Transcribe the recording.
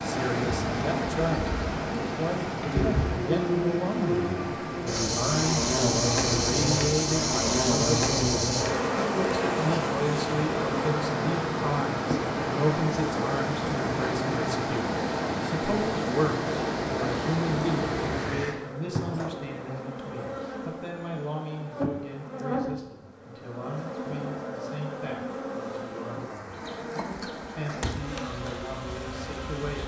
serious. Yeah, that's right. That's right. And you don't forget who you are. The divine, radiated love of Jesus. He looks at me graciously and gives me pause and opens its arms to embrace my spirit. Suppose words or a human being could create a misunderstanding between us, but then my longing grew again irresistible until on its wings the saint back into your arms. What fantasy can you want me to sail away